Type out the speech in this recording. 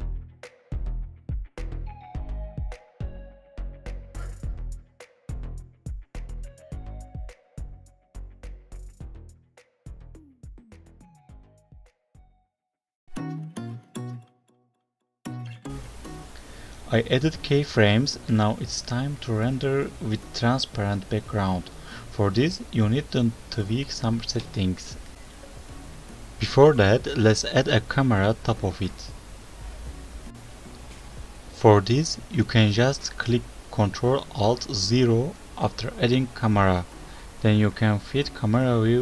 I added keyframes. Now it's time to render with transparent background. For this you need to tweak some settings. Before that, let's add a camera top of it. For this you can just click Ctrl Alt 0 after adding camera. Then you can fit camera view